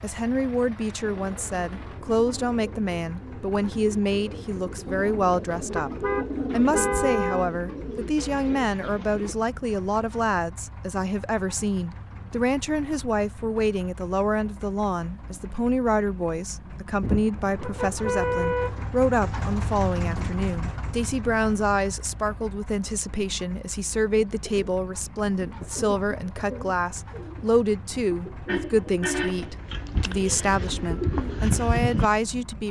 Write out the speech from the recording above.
As Henry Ward Beecher once said, "Clothes don't make the man, but when he is made, he looks very well dressed up." I must say, however, that these young men are about as likely a lot of lads as I have ever seen. The rancher and his wife were waiting at the lower end of the lawn as the Pony Rider Boys, accompanied by Professor Zeppelin, rode up on the following afternoon. Stacy Brown's eyes sparkled with anticipation as he surveyed the table resplendent with silver and cut glass, loaded, too, with good things to eat, of the establishment, and so I advise you to be